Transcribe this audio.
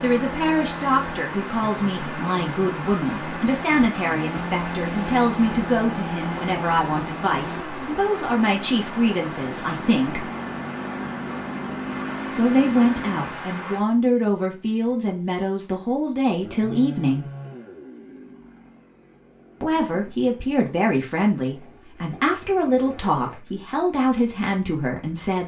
There is a parish doctor who calls me my good woman, and a sanitary inspector who tells me to go to him whenever I want advice. Those are my chief grievances, I think." So they went out and wandered over fields and meadows the whole day till evening. However, he appeared very friendly, and after a little talk he held out his hand to her and said,